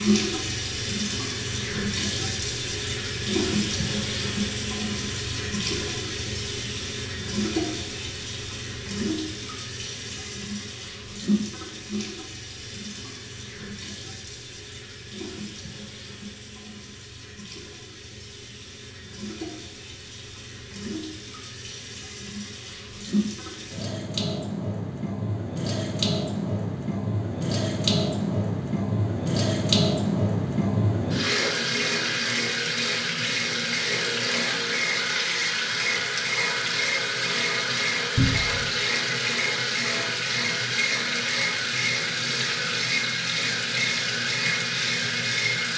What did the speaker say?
(no speech)